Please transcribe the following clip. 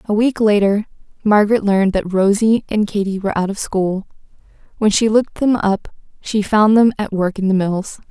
A week later, Margaret learned that Rosie and Katie were out of school. When she looked them up, she found them at work in the mills.